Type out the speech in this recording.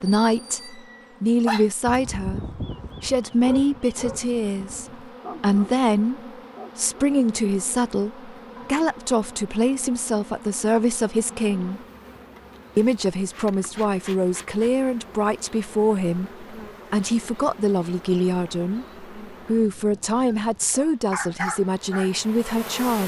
The knight, kneeling beside her, shed many bitter tears, and then, springing to his saddle, galloped off to place himself at the service of his king. The image of his promised wife arose clear and bright before him, and he forgot the lovely Guilliadun, who for a time had so dazzled his imagination with her charms.